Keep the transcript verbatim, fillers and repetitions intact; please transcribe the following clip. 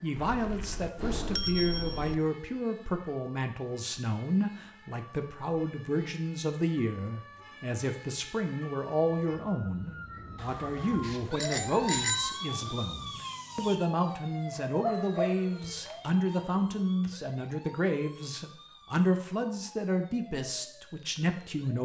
Ye violets that first appear by your pure purple mantles known, Like the proud virgins of the year, as if the spring were all your own, What are you when the rose is blown? Over the mountains and over the waves, under the fountains and under the graves, Under floods that are deepest, which Neptune